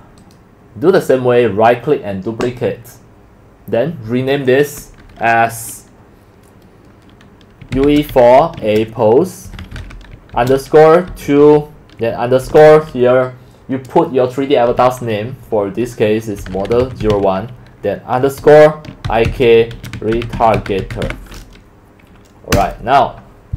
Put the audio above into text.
Do the same way, right click and duplicate. Then rename this as UE4A pose _2, then underscore here you put your 3D avatar's name. For this case it's model 01, then underscore IK retargeter. Alright, now